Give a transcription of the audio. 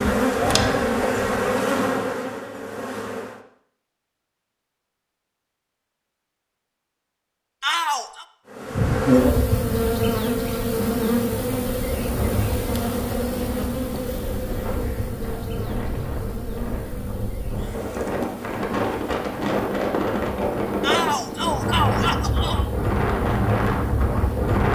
(no speech)